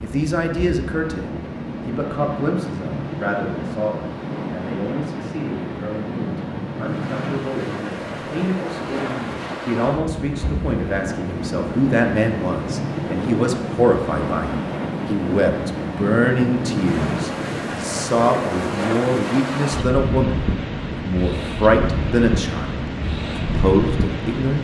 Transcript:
If these ideas occurred to him, he but caught glimpses of them rather than saw them, and they only succeeded in growing into uncomfortable and painful scorn. He had almost reached the point of asking himself who that man was, and he was horrified by him. He wept burning tears, sobbed with more weakness than a woman, more fright than a child, composed of ignorance